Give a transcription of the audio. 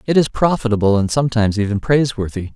It is profitable and sometimes even praiseworthy.